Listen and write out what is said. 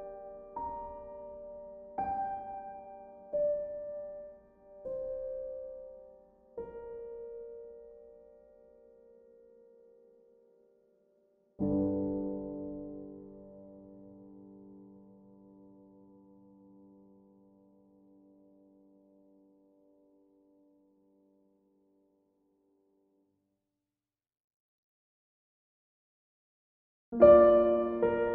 (no speech)